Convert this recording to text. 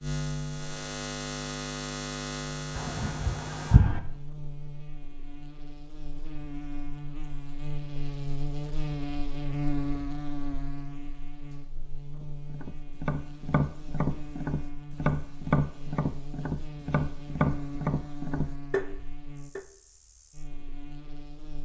(no speech)